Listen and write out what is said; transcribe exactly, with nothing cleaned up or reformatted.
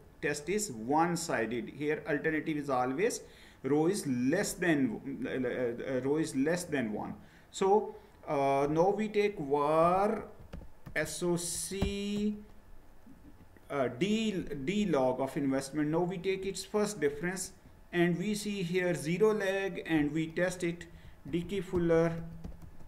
test is one-sided. Here alternative is always rho is less than uh, rho is less than one. So uh, now we take var S O C uh, d d log of investment. Now we take its first difference and we see here zero lag and we test it. Dickey Fuller